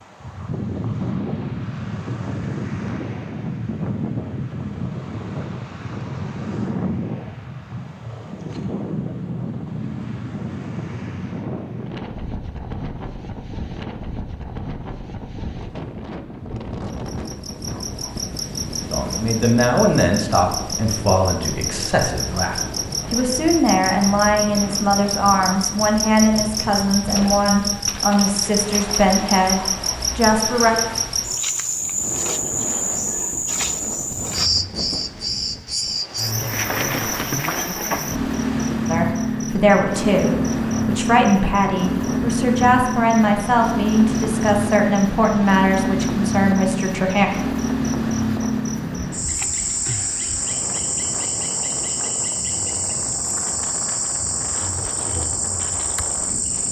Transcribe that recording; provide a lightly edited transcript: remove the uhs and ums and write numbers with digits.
Made them now and then stop and fall into excessive laughter. He was soon there and lying in his mother's arms, one hand in his cousin's and one on his sister's bent head. Jasper for there were two, which frightened Patty, were Sir Jasper and myself meeting to discuss certain important matters which concerned Mr. Treherne.